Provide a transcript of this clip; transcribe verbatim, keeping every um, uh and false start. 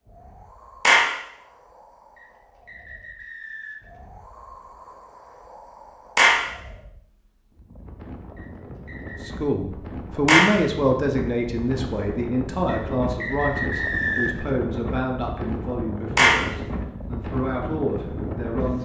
School, for we may as well designate in this way the entire class of writers whose poems are bound up in the volume before us, and throughout all of whom there runs